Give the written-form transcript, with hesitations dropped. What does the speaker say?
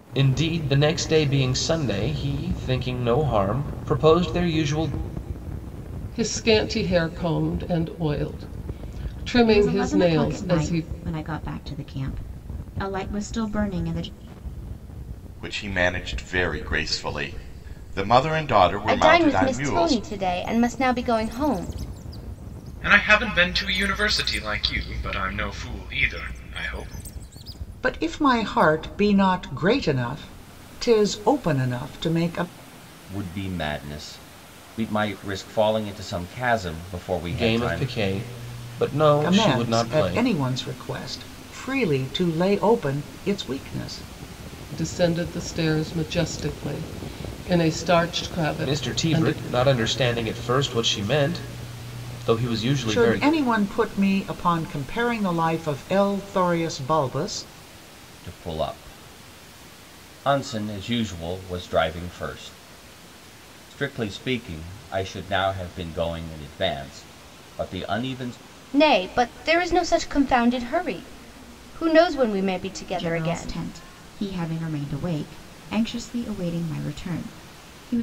Indeed, the next day being Sunday, he, thinking no harm, proposed their usual. His scanty hair combed and oiled, trimming his nails as he. When I got back to the camp, a light was still burning in the. Which he managed very gracefully. The mother and daughter were mounted on mules. I dined with Miss Tony today, and must now be going home. And I haven't been to a university like you, but I'm no fool either, I hope. But if my heart be not great enough, 'tis open enough to make a... Would be madness. We might risk falling into some chasm before we had time. Game of piquet, but no, she would not play. At anyone's request, freely to lay open its weakness. Descended the stairs majestically, in a starched cravat. Mr. Tebert, not understanding at first what she meant, though he was usually very... Should anyone put me upon comparing the life of L. Thorius Bulbus... To pull up. Unsen, as usual, was driving first. Strictly speaking, I should now have been going in advance, but the uneven... Nay, but there is no such confounded hurry. Who knows when we may be together again? Tent, he having remained awake, anxiously awaiting my return.